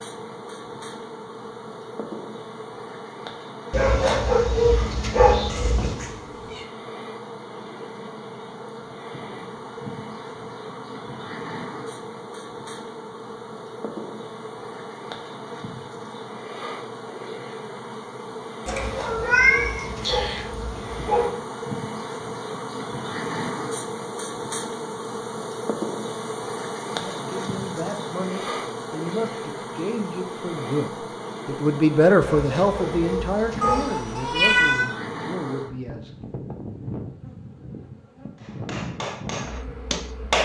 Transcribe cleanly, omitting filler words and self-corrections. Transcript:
It would be better for the health of the entire community if everyone would be as